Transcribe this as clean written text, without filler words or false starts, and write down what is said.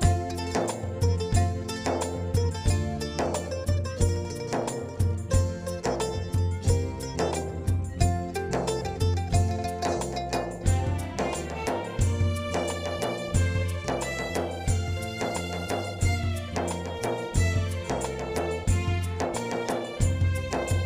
(no speech)